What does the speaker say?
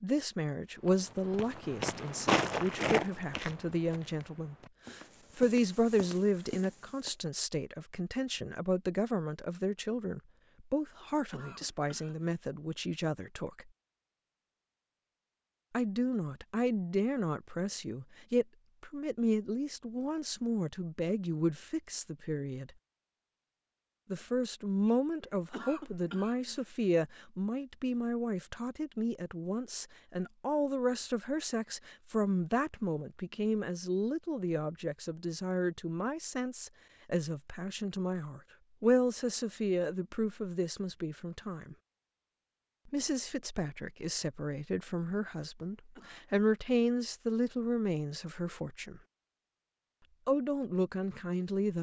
This marriage was the luckiest incident which could have happened to the young gentleman, for these brothers lived in a constant state of contention about the government of their children, both heartily despising the method which each other took. I dare not press you, yet permit me at least once more to beg you would fix the period. The first moment of hope that my Sophia might be my wife taught it me at once, and all the rest of her sex from that moment became as little the objects of desire to my sense as of passion to my heart. Well, says Sophia, the proof of this must be from time. Mrs. Fitzpatrick is separated from her husband, and retains the little remains of her fortune. Oh, don't look unkindly